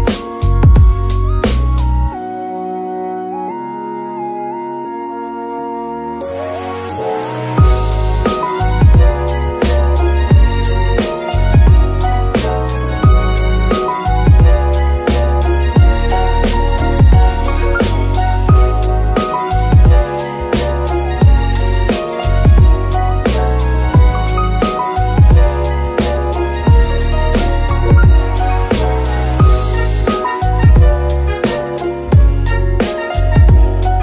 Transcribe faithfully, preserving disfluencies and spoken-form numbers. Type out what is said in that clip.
(no speech)